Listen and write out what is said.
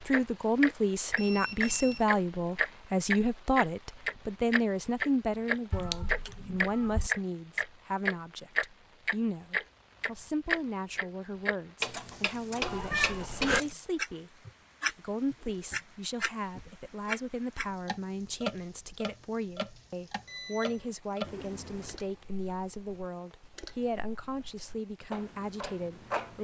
True, the Golden Fleece may not be so valuable as you have thought it, but then there is nothing better in the world, and one must needs have an object, you know." How simple and natural were her words, and how likely that she was simply sleepy! "The Golden Fleece you shall have if it lies within the power of my enchantments to get it for you." Warning his wife against a mistake in the eyes of the world, he had unconsciously become agitated.